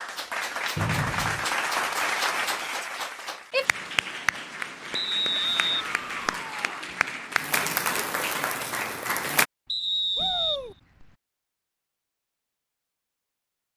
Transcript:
(no speech)